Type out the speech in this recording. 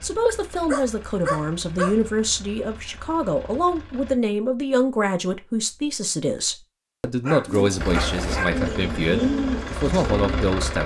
Suppose the film has the coat of arms of the University of Chicago, along with the name of the young graduate whose thesis it is. I did not grow as boisterous as might have been feared. It was not one of those 10